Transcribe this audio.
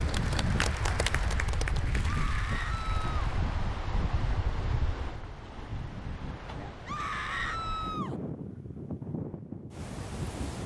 (no speech)